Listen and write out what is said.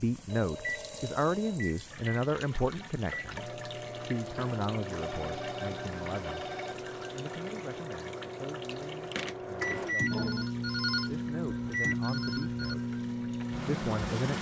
beat node is already in use in another important connection. See Terminology Report, 1911. And the committee recommends that those using this node is then on the beef node. This one is an